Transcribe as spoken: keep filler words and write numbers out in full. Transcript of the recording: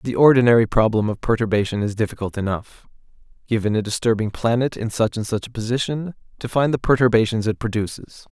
The ordinary problem of perturbation is difficult enough. Given a disturbing planet in such and such a position, to find the perturbations it produces.